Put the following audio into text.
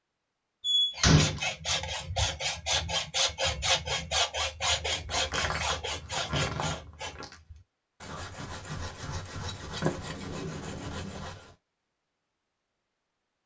(no speech)